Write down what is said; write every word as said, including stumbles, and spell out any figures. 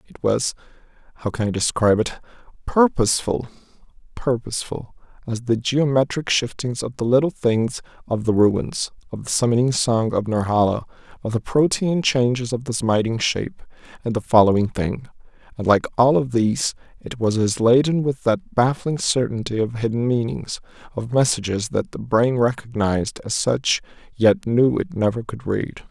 It was, how can I describe it, purposeful, purposeful, as the geometric shiftings of the little things of the ruins, of the summoning song of Norhala, of the protean changes of this mighty shape, and the following thing. And like all of these, it was as laden with that baffling certainty of hidden meanings, of messages that the brain recognized as such, yet knew it never could read.